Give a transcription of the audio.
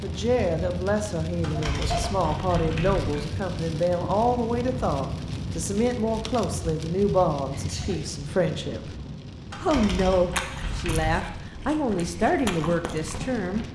The Jed of Lesserhaven was a small party of nobles accompanied Belle all the way to Thar to cement more closely the new bonds of peace and friendship. Oh no, she laughed. I'm only starting the work this term.